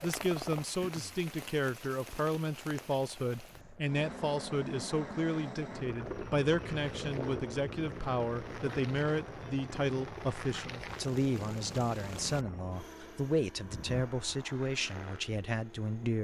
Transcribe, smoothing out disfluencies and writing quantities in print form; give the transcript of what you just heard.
This gives them so distinct a character of parliamentary falsehood, and that falsehood is so clearly dictated by their connection with executive power that they merit the title official. To leave on his daughter and son-in-law the weight of the terrible situation which he had to endure.